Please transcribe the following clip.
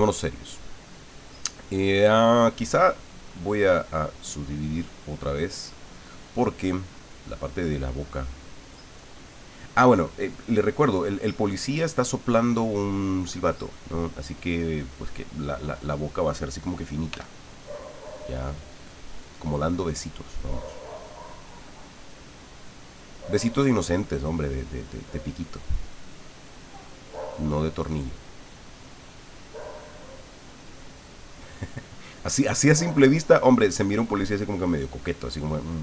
Pongámonos serios. Quizá voy a subdividir otra vez, porque la parte de la boca... bueno, le recuerdo, el policía está soplando un silbato, ¿no? Así que, pues que la boca va a ser así como que finita, ya, como dando besitos, vamos. Besitos inocentes, hombre, de piquito, no de tornillo. Así a simple vista, hombre, se mira un policía así como que medio coqueto, así como...